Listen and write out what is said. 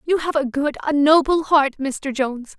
You have a good, a noble heart, Mr. Jones.